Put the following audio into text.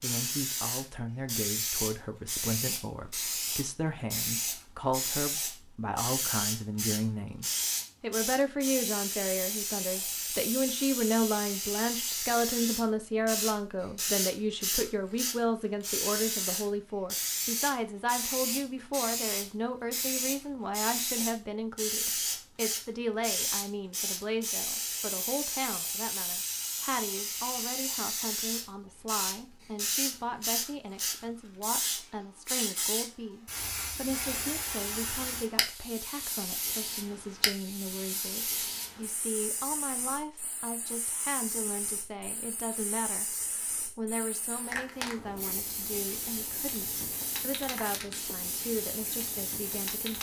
The monkeys all turned their gaze toward her resplendent orb, kissed their hands, called her by all kinds of endearing names. "It were better for you, John Ferrier," he thundered, "that you and she were now lying blanched skeletons upon the Sierra Blanco, than that you should put your weak wills against the orders of the Holy Four. Besides, as I've told you before, there is no earthly reason why I should have been included. It's the delay, I mean, for the Blaisdell, for the whole town, for that matter. Hattie is already house hunting on the sly, and she's bought Bessie an expensive watch and a string of gold beads. But Mr. Smith says we probably got to pay a tax on it," questioned Mrs. Jane in a worried voice. "You see, all my life, I've just had to learn to say, it doesn't matter, when there were so many things I wanted to do, and couldn't." It was at about this time, too, that Mr. Smith began to